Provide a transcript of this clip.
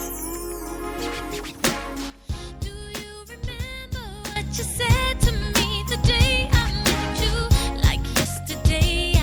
(no speech)